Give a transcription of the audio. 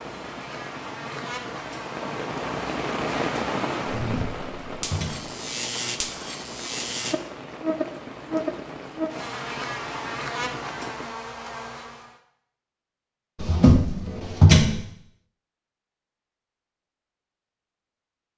(no speech)